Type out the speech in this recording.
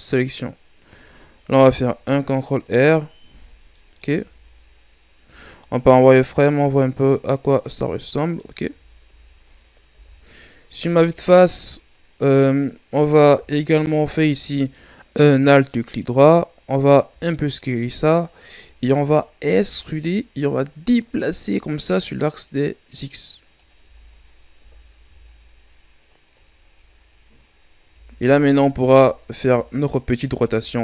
sélection. Là, on va faire un CTRL R. Ok. On peut envoyer frame, on voit un peu à quoi ça ressemble. Ok. Sur ma vue de face, on va également faire ici un Alt de clic droit. On va un peu scaler ça. Et on va extruder et on va déplacer comme ça sur l'axe des X. Et là maintenant on pourra faire notre petite rotation